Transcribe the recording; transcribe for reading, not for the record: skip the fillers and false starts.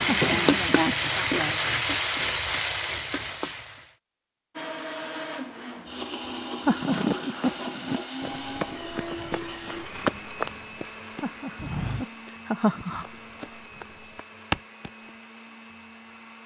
(no speech)